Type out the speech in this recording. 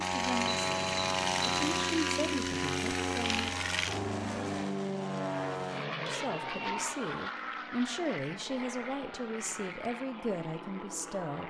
Could receive, and surely she has a right to receive every good I can bestow.